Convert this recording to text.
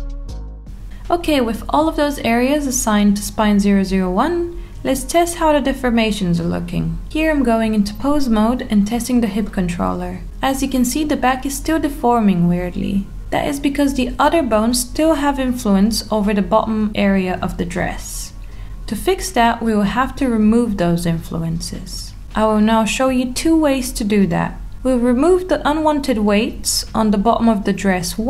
Okay, with all of those areas assigned to spine 001, let's test how the deformations are looking. Here I'm going into pose mode and testing the hip controller. As you can see, the back is still deforming weirdly. That is because the other bones still have influence over the bottom area of the dress. To fix that, we will have to remove those influences. I will now show you 2 ways to do that. We'll remove the unwanted weights on the bottom of the dress